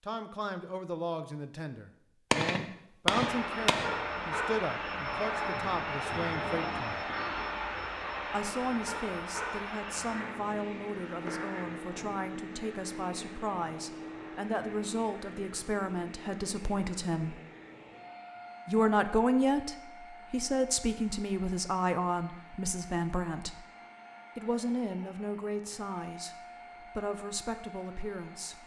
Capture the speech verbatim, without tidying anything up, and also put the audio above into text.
Tom climbed over the logs in the tender. Then, bouncing carefully, he stood up and clutched the top of the swaying freight car. I saw on his face that he had some vile motive of his own for trying to take us by surprise, and that the result of the experiment had disappointed him. "You are not going yet?" he said, speaking to me with his eye on Missus Van Brandt. It was an inn of no great size, but of respectable appearance,